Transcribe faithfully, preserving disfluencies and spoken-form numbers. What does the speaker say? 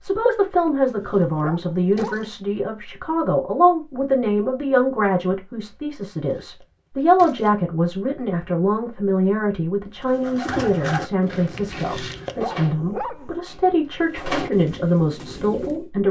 Suppose the film has the coat of arms of the University of Chicago, along with the name of the young graduate whose thesis it is. The Yellow Jacket was written after long familiarity with the Chinese theater in San Francisco, Christendom, but a steady church patronage of the most skillful and